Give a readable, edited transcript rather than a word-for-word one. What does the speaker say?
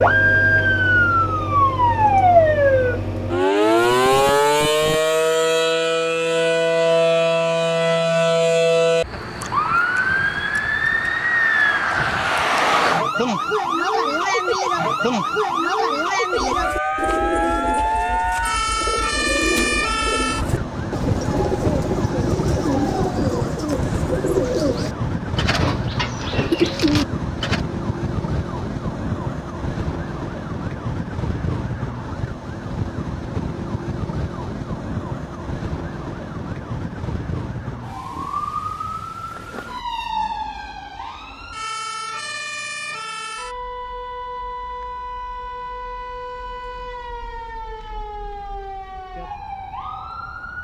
(no speech)